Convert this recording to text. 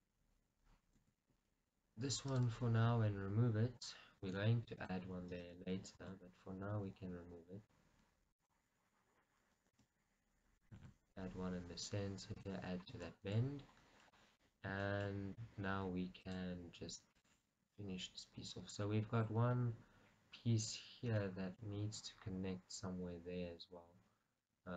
this one for now and remove it. We're going to add one there later, but for now we can remove it. Add one in the center here, add to that bend, and now we can just finish this piece off. So we've got one piece here that needs to connect somewhere there as well.